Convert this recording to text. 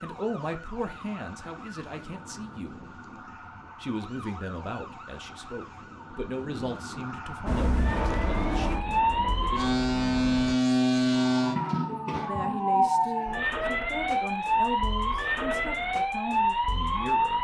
And oh, my poor hands, how is it I can't see you? She was moving them about as she spoke, but no result seemed to follow. There he lay still, supported on his elbows, and slept profoundly.